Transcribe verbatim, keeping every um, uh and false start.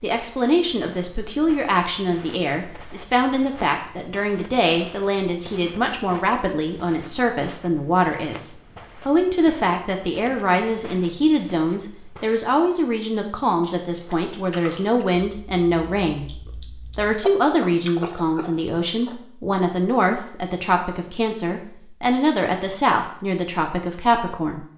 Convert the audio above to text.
The explanation of this peculiar action of the air is found in the fact that during the day the land is heated much more rapidly on its surface than the water is. Owing to the fact that the air rises in the heated zones, there is always a region of calms at this point where there is no wind and no rain. There are two other regions of calms in the ocean, one at the north, at the Tropic of Cancer, and another at the south, near the Tropic of Capricorn.